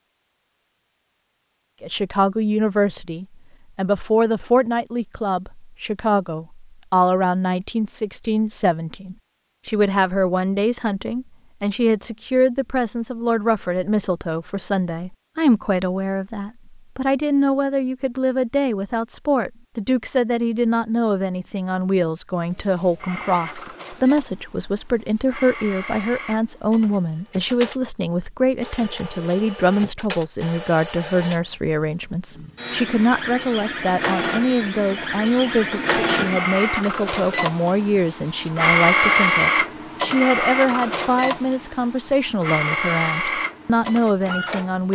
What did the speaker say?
at Chicago University, and before the Fortnightly Club, Chicago, all around 1916-17. She would have her one-day's hunting, and she had secured the presence of Lord Rufford at Mistletoe for Sunday. "I am quite aware of that, but I didn't know whether you could live a day without sport." The Duke said that he did not know of anything on wheels going to Holcombe Cross. The message was whispered into her ear by her aunt's own woman, and she was listening with great attention to Lady Drummond's troubles in regard to her nursery arrangements. She could not recollect that on any of those annual visits which she had made to Mistletoe for more years than she now liked to think of, she had ever had 5 minutes' conversation alone with her aunt. Not know of anything on